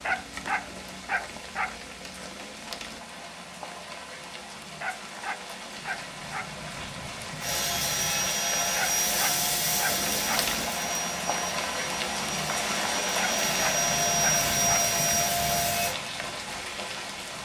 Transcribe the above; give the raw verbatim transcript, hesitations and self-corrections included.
(no speech)